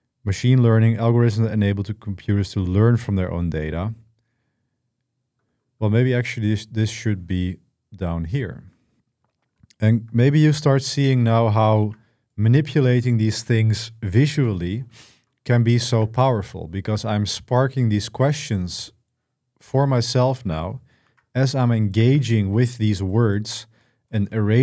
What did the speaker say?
Machine learning algorithms enable computers to learn from their own data. Well, maybe actually this should be down here. And maybe you start seeing now how manipulating these things visually can be so powerful, because I'm sparking these questions for myself now as I'm engaging with these words and erasing